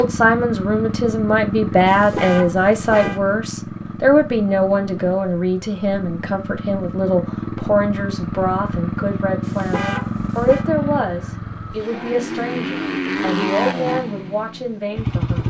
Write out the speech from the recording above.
Simon's rheumatism might be bad and his eyesight worse, there would be no one to go and read to him and comfort him with little porringers of broth and good red flannel, or if there was, it would be a stranger, and the old man would watch in vain for her.